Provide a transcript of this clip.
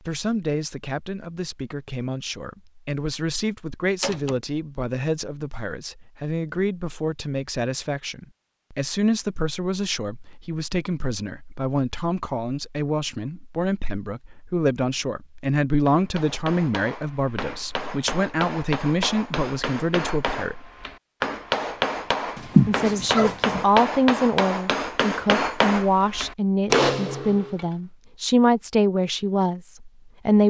For some days the captain of the Speaker came on shore, and was received with great civility by the heads of the pirates, having agreed before to make satisfaction. As soon as the purser was ashore, he was taken prisoner by one Tom Collins, a Welshman, born in Pembroke, who lived on shore, and had belonged to the charming Mary of Barbados, which went out with a commission but was converted to a pirate. And said if she would keep all things in order, and cook and wash and knit and spin for them, she might stay where she was. And they